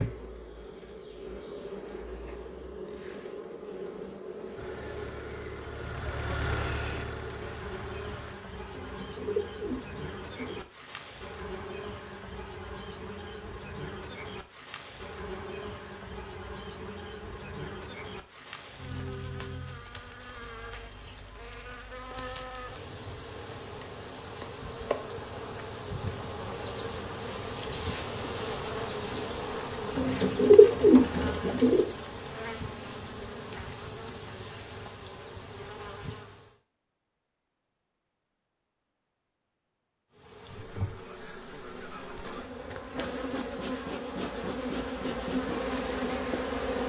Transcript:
(no speech)